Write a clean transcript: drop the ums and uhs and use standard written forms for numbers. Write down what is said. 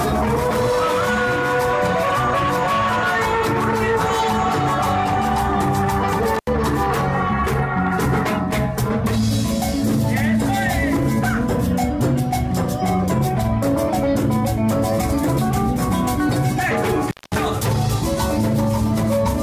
(no speech)